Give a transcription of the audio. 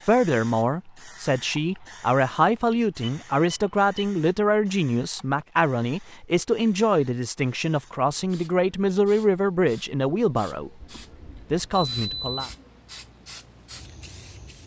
"Furthermore," said she, "our highfalutin, aristocratic literary genius, Macaroni, is to enjoy the distinction of crossing the great Missouri River bridge in a wheelbarrow." This caused me to collapse.